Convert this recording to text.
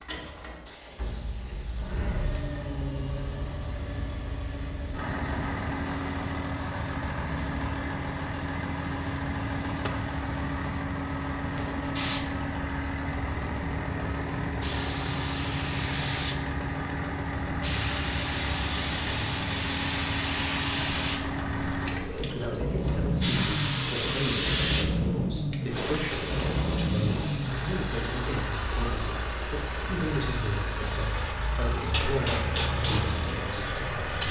Loving is so simple, yet always transforms. It's frustrating to watch a moment feel so forget quietly, but who notices the effect? Well, it's all about the deep psychology.